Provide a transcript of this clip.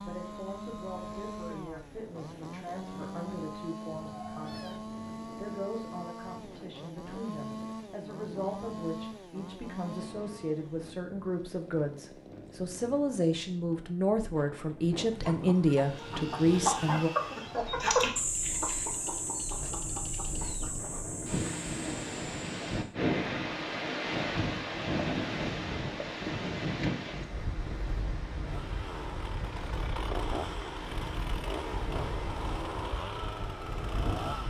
But it's also brought differing where fitness can transfer under the two forms of contract. There goes on a competition between them, as a result of which each becomes associated with certain groups of goods. So civilization moved northward from Egypt and India to Greece and Rome.